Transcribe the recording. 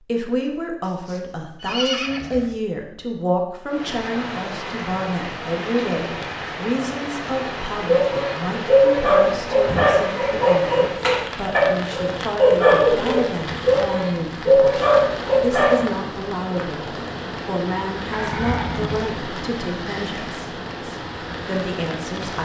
If we were offered $1,000 a year to walk from Charing Cross to Barnet every day, reasons of poverty might compel us to accept the offer, but we should hardly be gallivanting on the offer. This is not allowable, for man has not the right to take vengeance. Then the answers